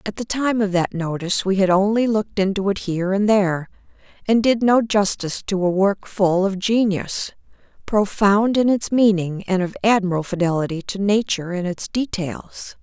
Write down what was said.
At the time of that notice, we had only looked into it here and there, and did no justice to a work full of genius, profound in its meaning and of admirable fidelity to nature in its details.